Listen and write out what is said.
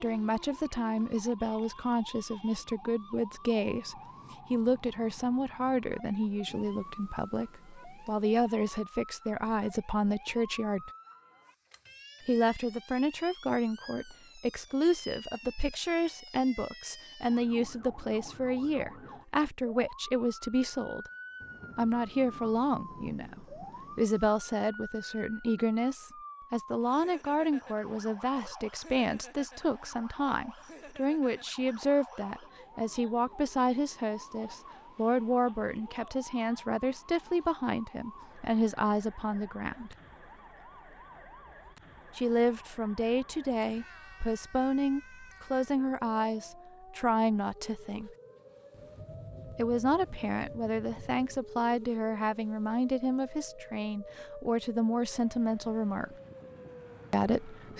During much of the time Isabel was conscious of Mr. Goodwood's gaze. He looked at her somewhat harder than he usually looked in public, while the others had fixed their eyes upon the churchyard. He left her the furniture of Gardencourt, exclusive of the pictures and books, and the use of the place for a year, after which it was to be sold. "I'm not here for long, you know," Isabel said with a certain eagerness. As the lawn at Gardencourt was a vast expanse, this took some time, during which she observed that, as he walked beside his hostess, Lord Warburton kept his hands rather stiffly behind him, and his eyes upon the ground. She lived from day to day, postponing, closing her eyes, trying not to think. It was not apparent whether the thanks applied to her having reminded him of his train, or to the more sentimental remark. At it,